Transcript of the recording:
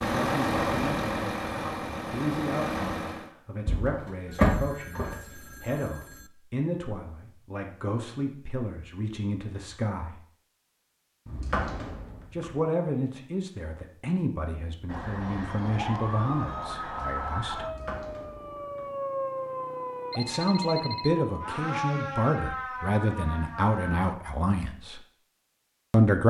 Easy outcome of its rep rays approaching, head on, in the twilight, like ghostly pillars reaching into the sky. Just what evidence is there that anybody has been clearing information behind us? I asked. It sounds like a bit of occasional barter rather than an out-and-out alliance. Underground